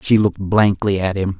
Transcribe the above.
She looked blankly at him.